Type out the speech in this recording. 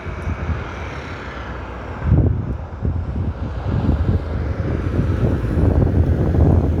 (no speech)